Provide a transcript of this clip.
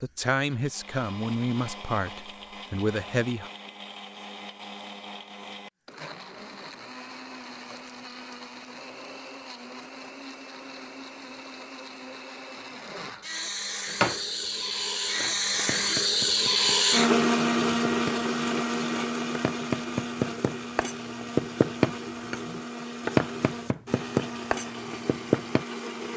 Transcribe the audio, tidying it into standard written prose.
The time has come when we must part, and with a heavy heart.